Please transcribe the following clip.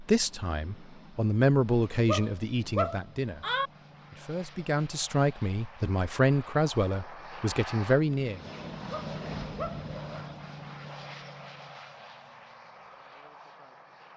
This time, on the memorable occasion of the eating of that dinner, it first began to strike me that my friend Crasweller was getting very near.